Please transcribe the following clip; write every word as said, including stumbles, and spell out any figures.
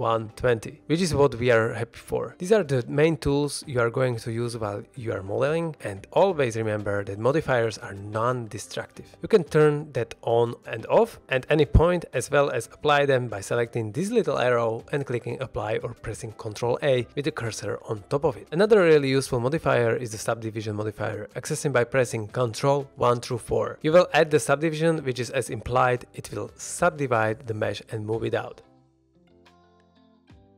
one twenty, which is what we are happy for. These are the main tools you are going to use while you are modeling, and always remember that modifiers are non-destructive. You can turn that on and off at any point, as well as apply them by selecting this little arrow and clicking apply or pressing control A with the cursor on top of it. Another really useful modifier is the subdivision modifier, accessing by pressing control one through four. You will add the subdivision, which is as implied, it will subdivide the mesh and move it out.